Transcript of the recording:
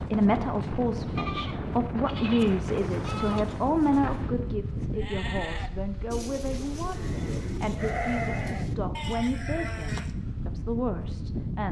In a matter of horse fetch, of what use is it to have all manner of good gifts if your horse won't go whither you want him, and refuses to stop when you bid him? That's the worst. And